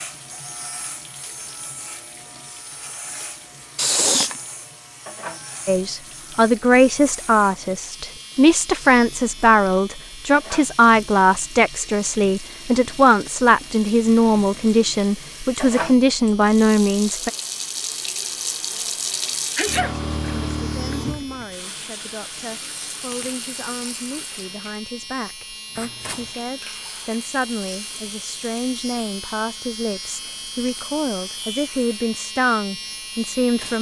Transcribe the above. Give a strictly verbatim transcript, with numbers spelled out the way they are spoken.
Are the greatest artist. Mister Francis Barold dropped his eyeglass dexterously and at once slapped into his normal condition, which was a condition by no means fa- Mister Daniel Murray, said the doctor, folding his arms neatly behind his back. Oh, he said. Then suddenly, as a strange name passed his lips, he recoiled as if he had been stung and seemed for a